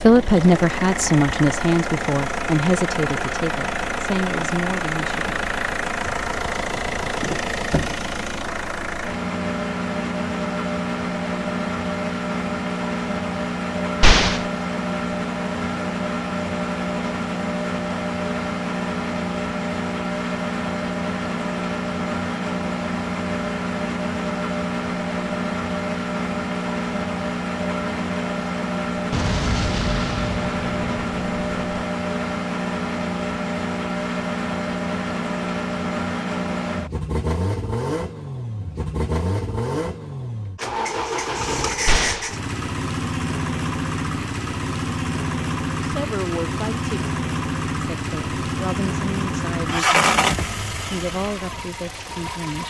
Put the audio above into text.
Philip had never had so much in his hands before and hesitated to take it, saying it was more than he should have. Were fighting, said Philip. Robinson sighed and gave all requisite information.